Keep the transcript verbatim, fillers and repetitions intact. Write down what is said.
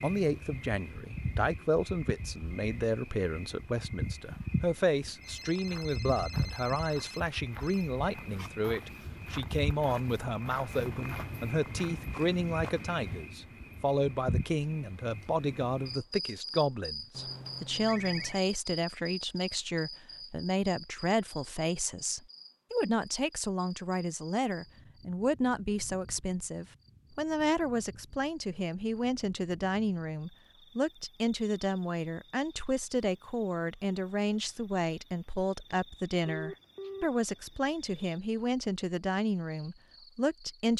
On the eighth of January, Dykvelt and Whitsun made their appearance at Westminster. Her face streaming with blood and her eyes flashing green lightning through it, she came on with her mouth open and her teeth grinning like a tiger's, followed by the king and her bodyguard of the thickest goblins. The children tasted after each mixture, but made up dreadful faces. It would not take so long to write his letter, and would not be so expensive. When the matter was explained to him, he went into the dining room, looked into the dumbwaiter, untwisted a cord and arranged the weight, and pulled up the dinner. When the matter was explained to him, he went into the dining room, looked into